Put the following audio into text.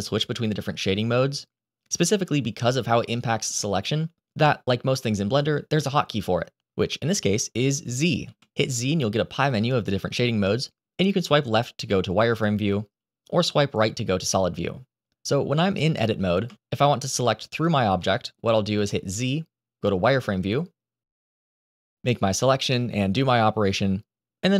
switch between the different shading modes, specifically because of how it impacts selection, that, like most things in Blender, there's a hotkey for it, which in this case is Z. Hit Z and you'll get a pie menu of the different shading modes, and you can swipe left to go to wireframe view, or swipe right to go to solid view. So when I'm in edit mode, if I want to select through my object, what I'll do is hit Z, go to wireframe view, make my selection and do my operation, and then